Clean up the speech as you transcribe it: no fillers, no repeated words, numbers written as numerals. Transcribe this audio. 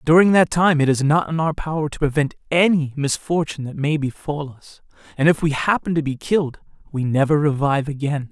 During that time, it is not in our power to prevent any misfortune that may befall us, and if we happen to be killed, we never revive again.